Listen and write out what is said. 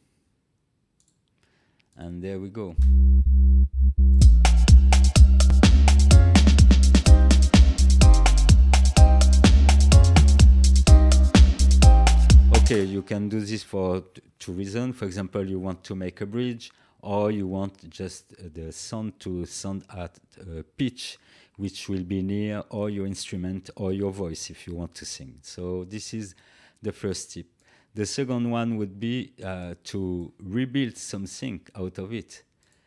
And there we go. Okay, you can do this for two reasons. For example, you want to make a bridge, or you want just the sound to sound at a pitch which will be near or your instrument or your voice if you want to sing. So this is the first tip. The second one would be to rebuild something out of it.